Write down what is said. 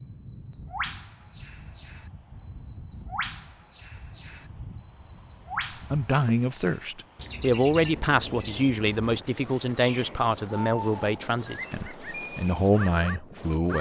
I'm dying of thirst. We have already passed what is usually the most difficult and dangerous part of the Melville Bay Transit. And the whole 9 flew away.